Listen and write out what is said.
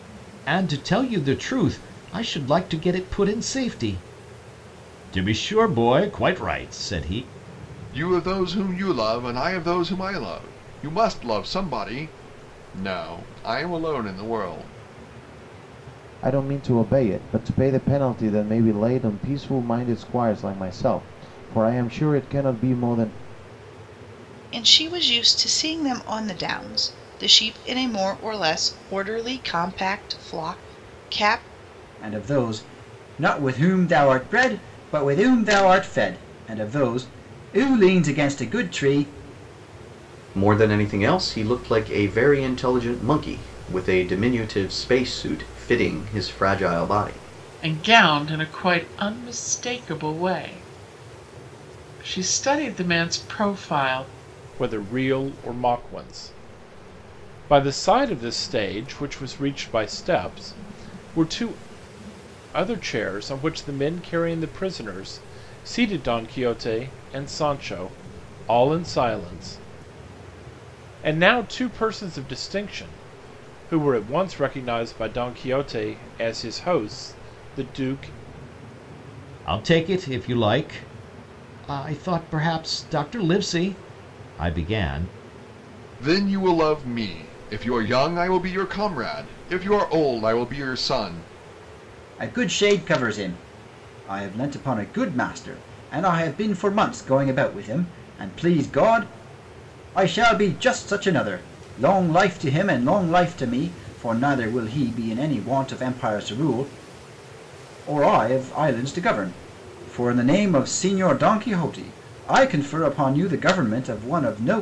"And to tell you the truth, I should like to get it put in safety." "To be sure, boy, quite right," said he. "You have those whom you love, and I have those whom I love. You must love somebody. No, I am alone in the world." I don't mean to obey it, but to pay the penalty that may be laid on peaceful-minded squires like myself, for I am sure it cannot be more than... And she was used to seeing them on the downs, the sheep in a more or less orderly, compact flock, capped, and of those, not with whom thou art bred, but with whom thou art fed, and of those, who leans against a good tree. More than anything else, he looked like a very intelligent monkey, with a diminutive spacesuit fitting his fragile body. And gowned in a quite unmistakable way. She studied the man's profile, whether real or mock ones. By the side of this stage, which was reached by steps, were 2 other chairs on which the men carrying the prisoners seated Don Quixote and Sancho, all in silence. And now 2 persons of distinction, who were at once recognized by Don Quixote as his hosts, the Duke. "I'll take it, if you like." "I thought perhaps Dr. Livesey," I began. "Then you will love me. If you are young, I will be your comrade. If you are old, I will be your son." "A good shade covers him. I have lent upon a good master, and I have been for months going about with him, and please God, I shall be just such another. Long life to him and long life to me, for neither will he be in any want of empires to rule, or I of islands to govern. For in the name of Señor Don Quixote, I confer upon you the government of one of no